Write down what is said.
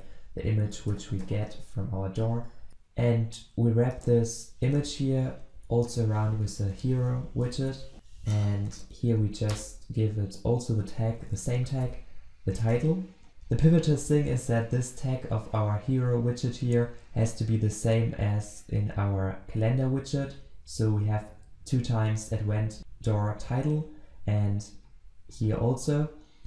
the image which we get from our door. And we wrap this image here also around with a hero widget, and here we just give it also the tag, the same tag, the title. The pivotal thing is that this tag of our hero widget here has to be the same as in our calendar widget. So we have 2 times advent door title, and here also.